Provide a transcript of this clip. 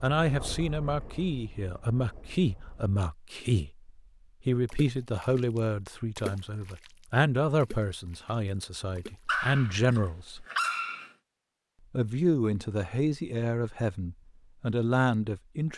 And I have seen a marquis here, a marquis, a marquis. He repeated the holy word 3 times over. And other persons high in society, and generals. A view into the hazy air of heaven, and a land of